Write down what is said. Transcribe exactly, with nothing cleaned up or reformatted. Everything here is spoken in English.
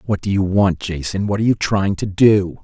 What do you want, Jason? What are you trying to do?